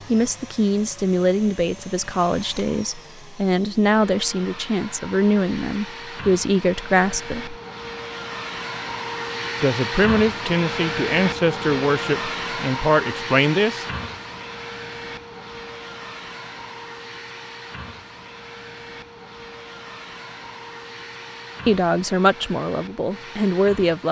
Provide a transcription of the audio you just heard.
He missed the keen, stimulating debates of his college days, and now there seemed a chance of renewing them. He was eager to grasp it. Does a primitive tendency to ancestor worship in part explain this? Dogs are much more lovable and worthy of love